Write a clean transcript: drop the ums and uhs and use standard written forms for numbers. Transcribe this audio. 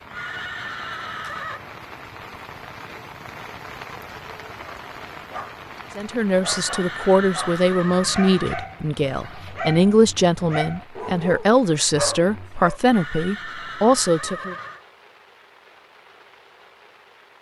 Sent her nurses to the quarters where they were most needed in Gael, an English gentleman, and her elder sister, Parthenope, also took her.